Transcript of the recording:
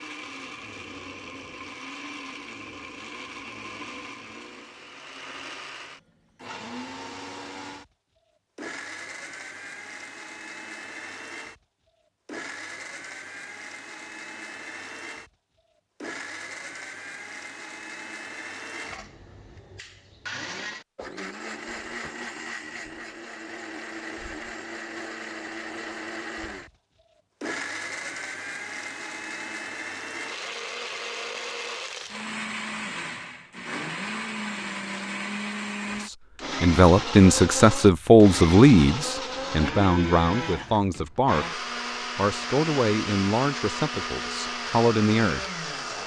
Enveloped in successive folds of leaves, and bound round with thongs of bark, are stored away in large receptacles hollowed in the earth.